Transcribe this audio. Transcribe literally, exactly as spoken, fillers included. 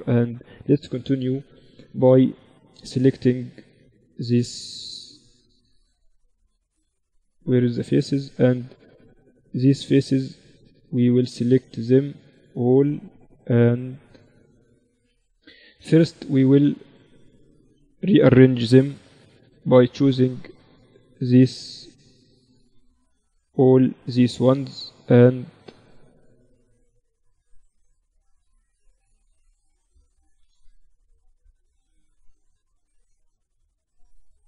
and let's continue by selecting this, where is the faces, and these faces we will select them all. And first we will rearrange them by choosing this, all these ones, and